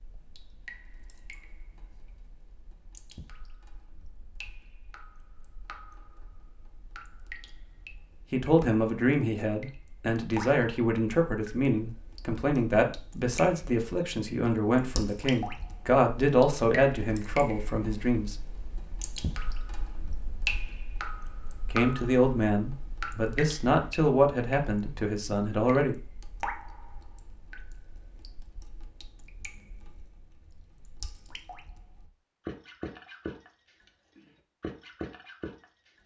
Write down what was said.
He told him of a dream he had, and desired he would interpret its meaning, complaining that, besides the afflictions he underwent from the king, God did also add to him trouble from his dreams. Came to the old man, but this not till what had happened to his son had already.